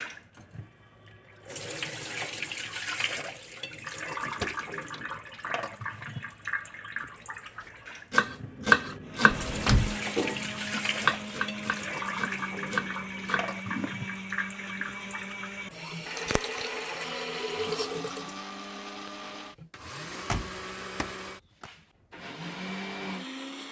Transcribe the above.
(no speech)